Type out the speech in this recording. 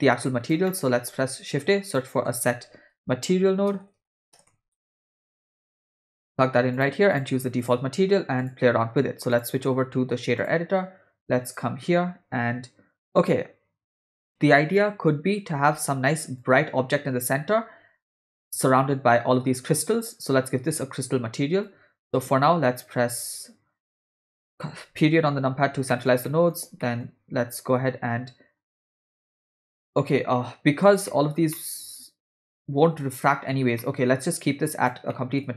the actual material. So let's press Shift A, search for a set material node, plug that in right here and choose the default material and play around with it. So let's switch over to the shader editor. Let's come here and okay, the idea could be to have some nice bright object in the center surrounded by all of these crystals. So let's give this a crystal material. So for now, let's press period on the numpad to centralize the nodes. Then let's go ahead and okay, because all of these won't refract anyways, okay, let's just keep this at a complete material.